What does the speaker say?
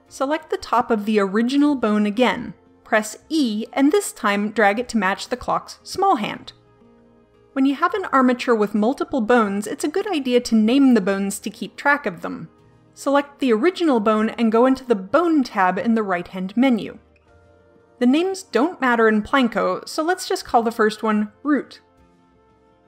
Select the top of the original bone again. Press E, and this time drag it to match the clock's small hand. When you have an armature with multiple bones, it's a good idea to name the bones to keep track of them. Select the original bone and go into the Bone tab in the right-hand menu. The names don't matter in Planko, so let's just call the first one Root.